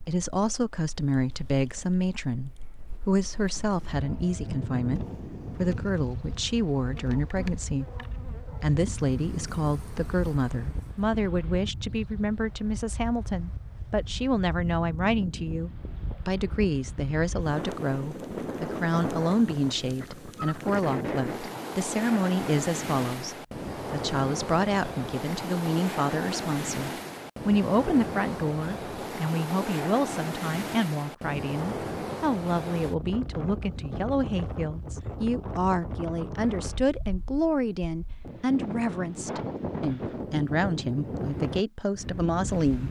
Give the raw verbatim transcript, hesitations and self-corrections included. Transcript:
It is also customary to beg some matron, who has herself had an easy confinement, for the girdle which she wore during her pregnancy. And this lady is called the Girdle Mother. Mother would wish to be remembered to Missus Hamilton, but she will never know I'm writing to you. By degrees, the hair is allowed to grow, the crown alone being shaved, and a forelock left. The ceremony is as follows. The child is brought out and given to the weaning father or sponsor. When you open the front door, and we hope you will sometime, and walk right in, how lovely it will be to look into yellow hayfields. You are, Gilly, understood and gloried in, and reverenced. And, and round him, like the gatepost of a mausoleum.